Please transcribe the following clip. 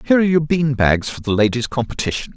Here are your beanbags for the ladies' competition.